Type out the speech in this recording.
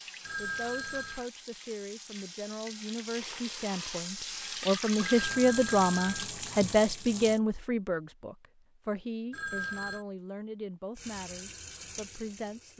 With those who approach the theory from the general university standpoint, or from the history of the drama, had best begin with Freeburg's book, for he is not only learned in both matters, but presents